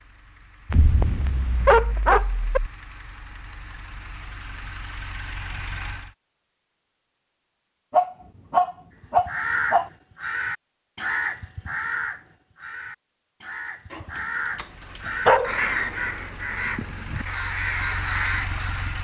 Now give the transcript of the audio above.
(no speech)